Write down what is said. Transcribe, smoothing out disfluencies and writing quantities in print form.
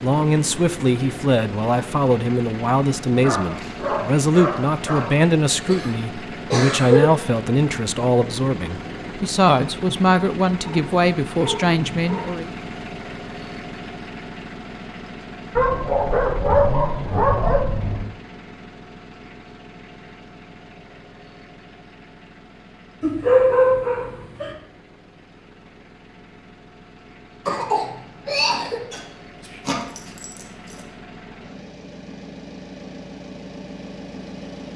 Long and swiftly he fled, while I followed him in the wildest amazement, resolute not to abandon a scrutiny in which I now felt an interest all-absorbing. Besides, was Margaret one to give way before strange men, or...